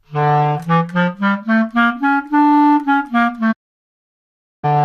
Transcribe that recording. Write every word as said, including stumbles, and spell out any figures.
(no speech)